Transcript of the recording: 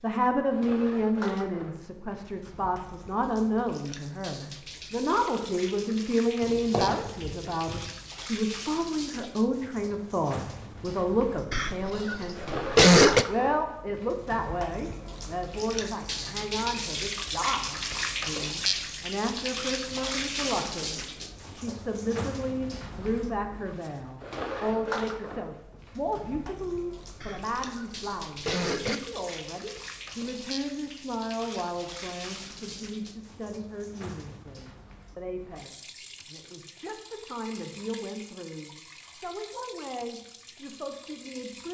The habit of meeting young men in sequestered spots was not unknown to her. The novelty was in feeling any embarrassment about it. She was following her own train of thought with a look of pale intensity. Well, it looks that way, as long as I can hang on to this job. And after a first moment of reluctance, she submissively threw back her veil. Oh, make yourself more beautiful for the man who's flying. Is he already? He returned her smile while his glance continued to study her humorously. At Apex, and it was just the time the deal went through. So in one way, you folks did me a